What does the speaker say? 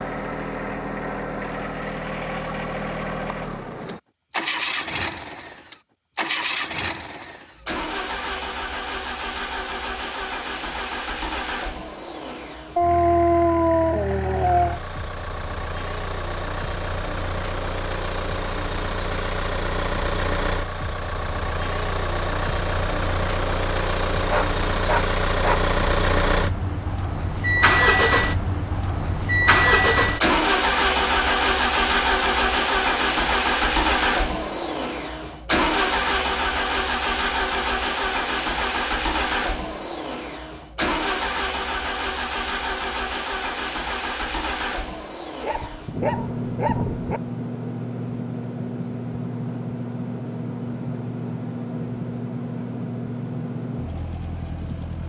(no speech)